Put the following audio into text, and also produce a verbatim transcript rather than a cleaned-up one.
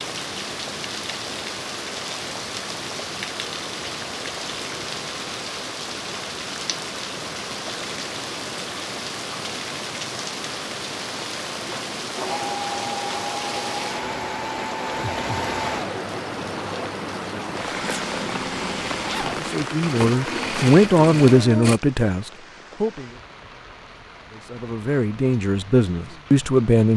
Greenwater went on with his interrupted task, hoping it was of a very dangerous business, used to abandon